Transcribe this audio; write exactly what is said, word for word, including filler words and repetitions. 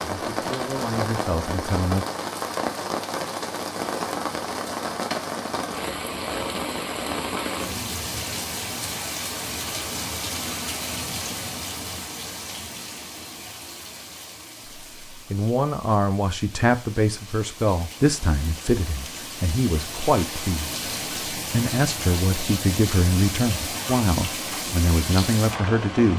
irgendwo eingetaucht im Internet. In one arm while she tapped the base of her skull. This time it fitted him, and he was quite pleased, and asked her what he could give her in return. While, when there was nothing left for her to do,